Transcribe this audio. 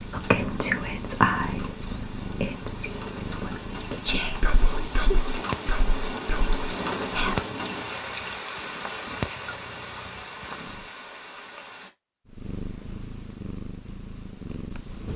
Look into its eyes. It sees what we can.